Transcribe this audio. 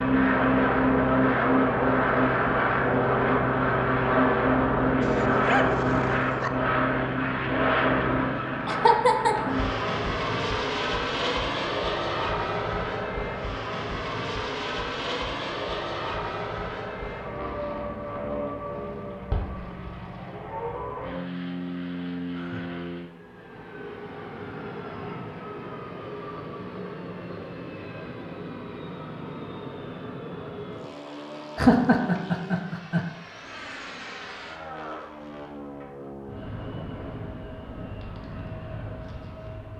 (no speech)